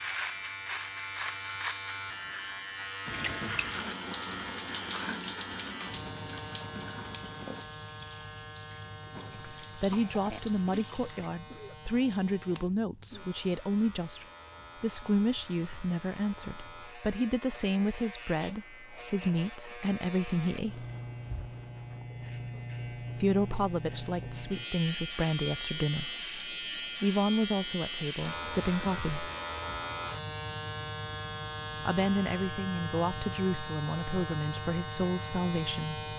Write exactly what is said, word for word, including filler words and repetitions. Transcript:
Then he dropped in the muddy courtyard three hundred ruble notes, which he had only just. The squeamish youth never answered, but he did the same with his bread, his meat, and everything he ate. Fyodor Pavlovitch liked sweet things with brandy after dinner. Ivan was also at table, sipping coffee. Abandon everything and go off to Jerusalem on a pilgrimage for his soul's salvation,